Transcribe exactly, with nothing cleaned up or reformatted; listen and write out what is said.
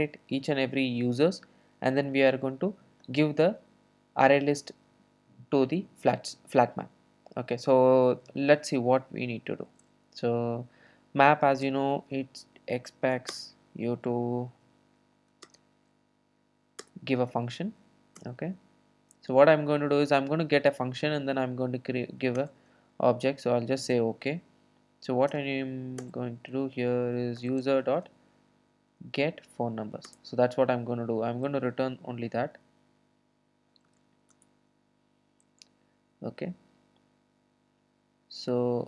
each and every users, and then we are going to give the array list to the flats flat map. Okay, so let's see what we need to do. So map, as you know, it expects you to give a function. Okay, so what I'm going to do is I'm going to get a function, and then I'm going to create give a object. So I'll just say okay. So what I'm going to do here is user dot get phone numbers. So that's what I'm going to do. I'm going to return only that. Okay, so